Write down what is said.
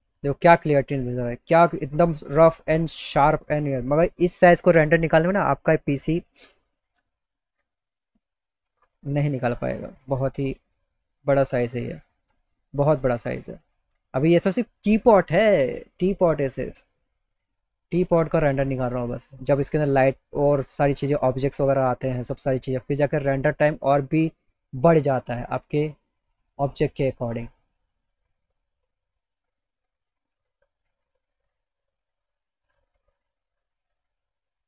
देखो क्या क्लियरिटी नजर है, क्या एकदम rough and sharp and near. मगर इस साइज को रेंडर निकालने में ना आपका पीसी नहीं निकाल पाएगा, बहुत ही बड़ा साइज है ये, बहुत बड़ा साइज है। अभी ये तो सिर्फ टी पॉट है, टी पॉट है, सिर्फ टी पॉट का रेंडर निकाल रहा हूँ बस। जब इसके अंदर लाइट और सारी चीज़ें ऑब्जेक्ट्स वगैरह आते हैं, सब सारी चीज़ें, फिर जाकर रेंडर टाइम और भी बढ़ जाता है आपके ऑब्जेक्ट के अकॉर्डिंग।